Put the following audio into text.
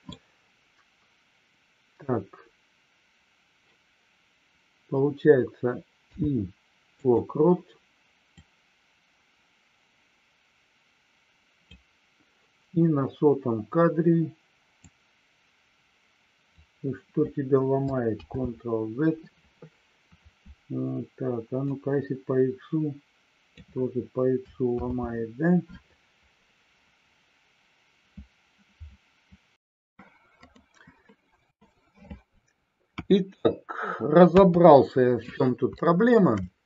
Так, получается и покрут и на 100-м кадре. И что тебя ломает? Ctrl-Z. Так, а ну-ка, если по X, тоже по X ломает, да? Итак, разобрался я, в чем тут проблема.